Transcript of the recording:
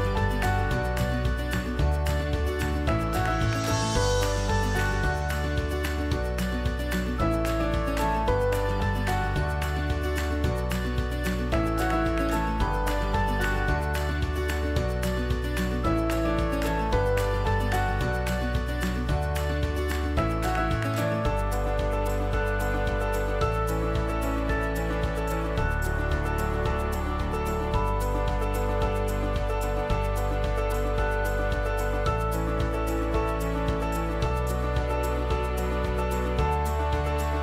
(no speech)